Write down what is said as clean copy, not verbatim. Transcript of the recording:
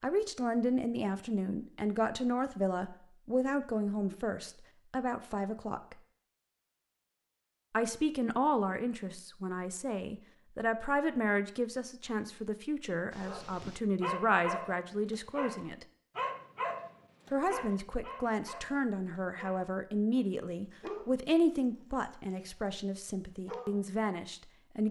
I reached London in the afternoon and got to North Villa, without going home first, about 5 o'clock. I speak in all our interests when I say that a private marriage gives us a chance for the future as opportunities arise of gradually disclosing it. Her husband's quick glance turned on her, however, immediately, with anything but an expression of sympathy. Things vanished,